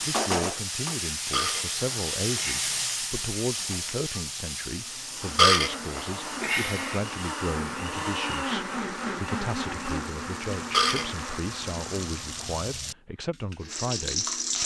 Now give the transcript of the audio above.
This law continued in force for several ages, but towards the 13th century, for various causes, it had gradually grown into disuse, with the tacit approval of the judge. Ships and priests are always required, except on Good Friday,